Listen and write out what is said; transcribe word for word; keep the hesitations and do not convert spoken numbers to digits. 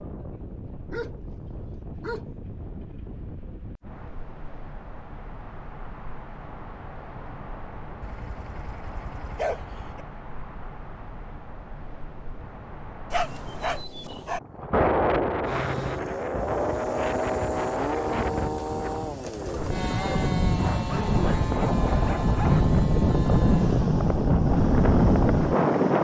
(no speech)